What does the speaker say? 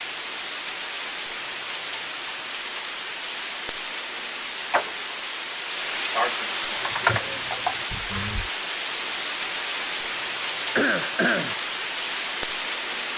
(no speech)